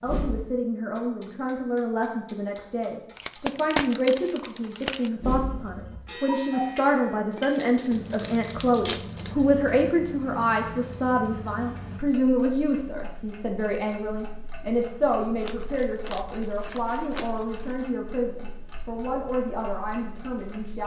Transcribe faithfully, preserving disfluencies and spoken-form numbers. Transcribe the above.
Elsie was sitting in her own room trying to learn a lesson for the next day, but finding great difficulty in fixing her thoughts upon it, when she was startled by the sudden entrance of Aunt Chloe, who, with her apron to her eyes, was sobbing violently. "I presume it was you, sir," he said very angrily, "and if so, you may prepare yourself for either a flogging or a return to your prison; for one or the other I am determined you shall."